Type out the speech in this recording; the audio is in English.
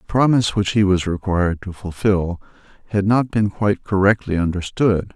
promise which he was required to fulfill had not been quite correctly understood.